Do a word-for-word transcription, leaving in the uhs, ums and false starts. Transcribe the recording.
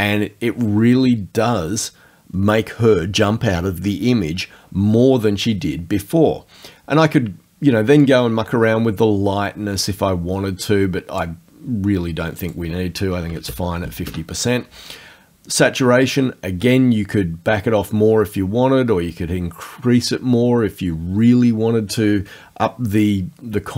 and it really does make her jump out of the image more than she did before. And I could, you know, then go and muck around with the lightness if I wanted to, but I really don't think we need to. I think it's fine at fifty percent. Saturation, again, you could back it off more if you wanted, or you could increase it more if you really wanted to up the the